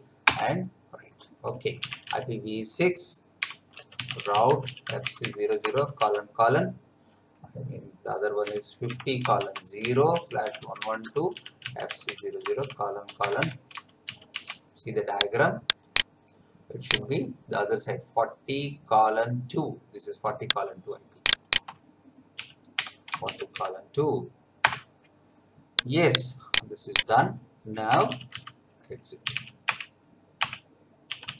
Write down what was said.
and write. Okay, IPv6 route FC00 : the other one is 50:0/112 FC00 : see the diagram. It should be the other side, 40:2. This is 40:2 IP. 40:2. Yes, this is done. Now exit.